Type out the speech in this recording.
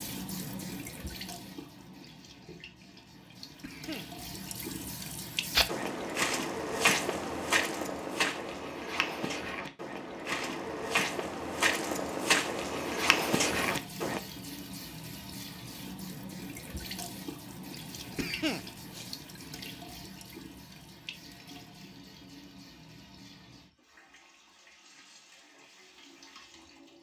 (no speech)